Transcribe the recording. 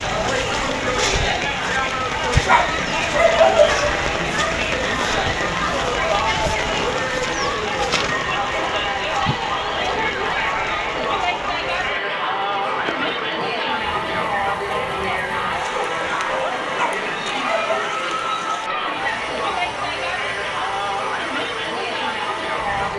(no speech)